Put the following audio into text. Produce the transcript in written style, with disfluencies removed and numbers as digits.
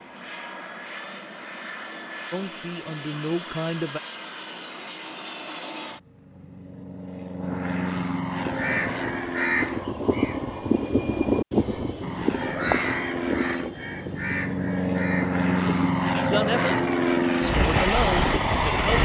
Don't be under no kind of... done ever. Store below. The code